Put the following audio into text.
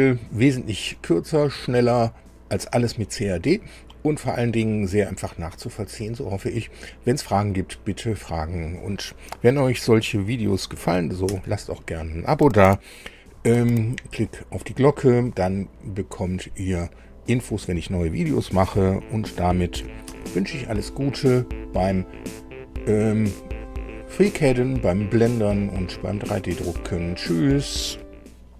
Wesentlich kürzer, schneller als alles mit CAD und vor allen Dingen sehr einfach nachzuvollziehen, so hoffe ich. Wenn es Fragen gibt, bitte fragen. Und wenn euch solche Videos gefallen, so lasst auch gerne ein Abo da. Klickt auf die Glocke, dann bekommt ihr Infos, wenn ich neue Videos mache. Und damit wünsche ich alles Gute beim FreeCADen, beim Blendern und beim 3D-Drucken. Tschüss!